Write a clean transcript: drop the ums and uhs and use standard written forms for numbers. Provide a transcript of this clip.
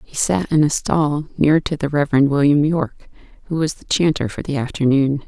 He sat in a stall near to the Reverend William York, who was the chanter for the afternoon.